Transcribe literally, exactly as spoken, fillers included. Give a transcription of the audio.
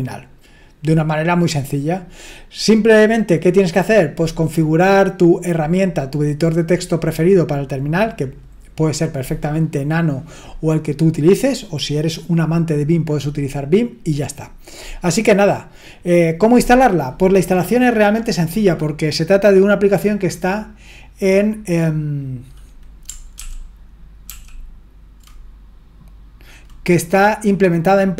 final. De una manera muy sencilla. Simplemente, ¿qué tienes que hacer? Pues configurar tu herramienta, tu editor de texto preferido para el terminal, que puede ser perfectamente Nano o el que tú utilices, o si eres un amante de BIM puedes utilizar BIM y ya está. Así que nada, eh, ¿cómo instalarla? Pues la instalación es realmente sencilla porque se trata de una aplicación que está en... Eh, que está implementada en